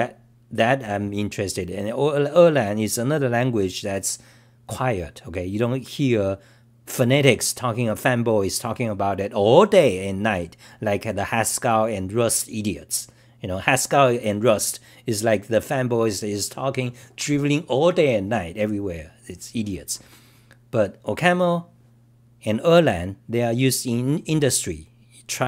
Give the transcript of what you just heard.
that I'm interested in. And Erlang is another language that's quiet. Okay, you don't hear fanatics fanboys talking about it all day and night, like the Haskell and Rust idiots. You know, Haskell and Rust is like the fanboys is talking, driveling all day and night everywhere. It's idiots. But OCaml and Erlang, they are used in industry.